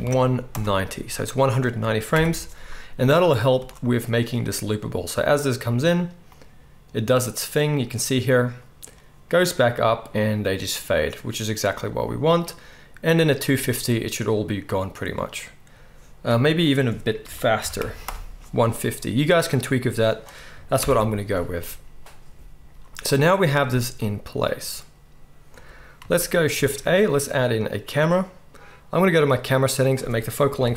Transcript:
190. So it's 190 frames, and that'll help with making this loopable. So as this comes in, it does its thing. You can see here, goes back up and they just fade, which is exactly what we want. And then at 250, it should all be gone pretty much. Maybe even a bit faster, 150. You guys can tweak with that. That's what I'm gonna go with. So now we have this in place. Let's go Shift A, let's add in a camera. I'm gonna go to my camera settings and make the focal length